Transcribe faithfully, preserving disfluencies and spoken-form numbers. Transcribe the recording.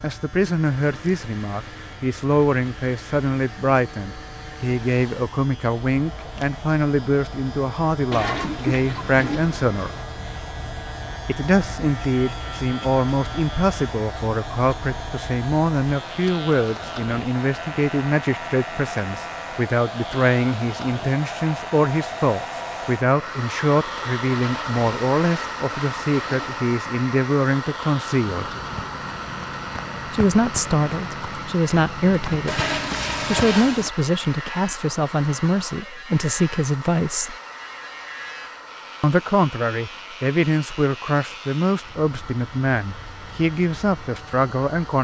As the prisoner heard this remark, his lowering face suddenly brightened. He gave a comical wink, and finally burst into a hearty laugh, gay, frank, and sonorous. It does, indeed, seem almost impossible for a culprit to say more than a few words in an investigating magistrate's presence, without betraying his intentions or his thoughts, without, in short, revealing more or less of the secret he is endeavouring to conceal. She was not startled. She was not irritated. She showed no disposition to cast herself on his mercy and to seek his advice. On the contrary, evidence will crush the most obstinate man. He gives up the struggle and